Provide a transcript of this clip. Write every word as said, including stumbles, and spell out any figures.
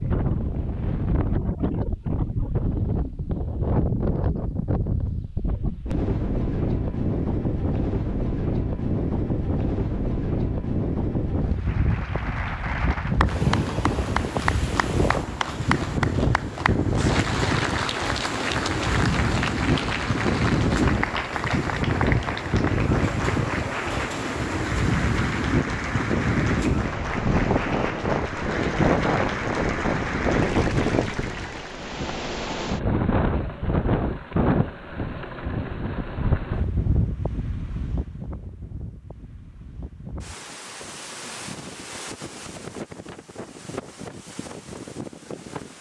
(no speech)